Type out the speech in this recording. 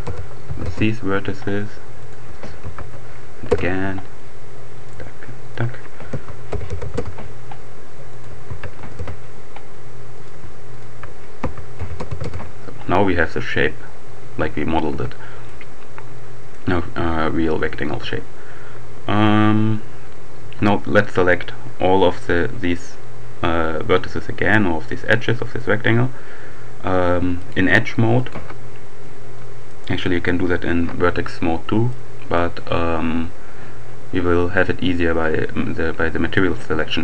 with these vertices, and again, duck. So now we have the shape like we modeled it. No, real rectangle shape. Now let's select all of these vertices again, or of these edges of this rectangle, in edge mode. Actually you can do that in vertex mode too, but we will have it easier by the material selection